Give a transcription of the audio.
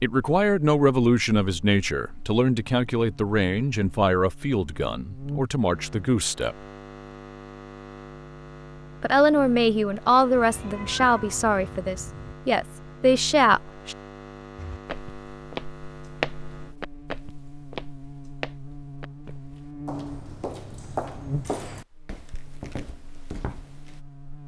It required no revolution of his nature to learn to calculate the range and fire a field gun, or to march the goose step. But Eleanor Mayhew and all the rest of them shall be sorry for this. Yes, they shall.